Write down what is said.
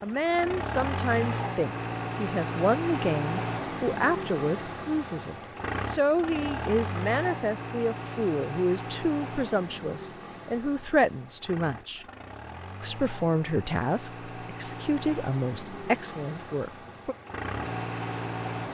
A man sometimes thinks he has won the game who afterward loses it. So he is manifestly a fool who is too presumptuous, and who threatens too much. Books performed her task, executed a most excellent work.